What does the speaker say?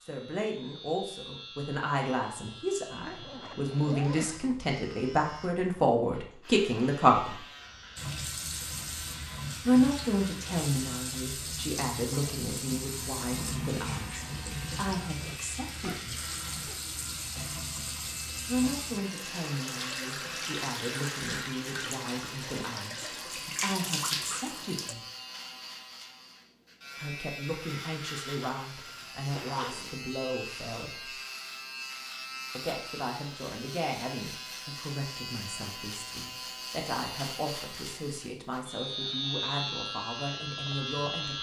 Sir Bladen, also, with an eyeglass in his eye, was moving discontentedly backward and forward, kicking the carpet. "You're not going to tell me, are you?" she added, looking at me with wide, open eyes. "I have accepted you." "You're not going to tell me, are you?" she added, looking at me with wide, open eyes. "I have accepted you." I kept looking anxiously round, and at last the blow fell. Forget that I had joined the gang, I corrected myself hastily, that I have offered to associate myself with you and your father in any of your enterprises.